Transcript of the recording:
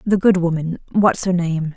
The good woman, what's her name?